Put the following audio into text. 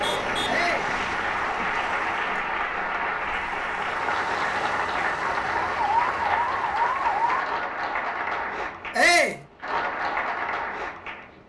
Hey!